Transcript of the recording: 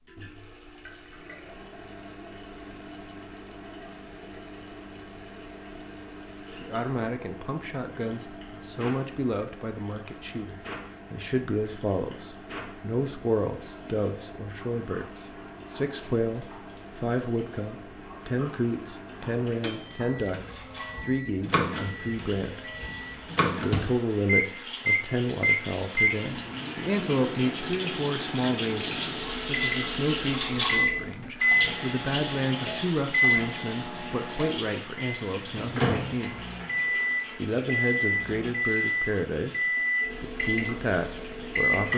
The automatic and pump shotguns, so much beloved by the market shooter. They should be as follows: no squirrels, doves, or shorebirds, 6 quail, 5 woodcock, 10 coots, 10 wren, 10 ducks, 3 geese, and 3 brant, for a total limit of 10 waterfowl per day. The antelope need 3 or 4 small ranges, such as the Snow Creek Antelope Range, where the Badlands are too rough for ranchmen, but quite right for antelopes and other big game. 11 heads of graded bird of paradise, with plumes attached, were offered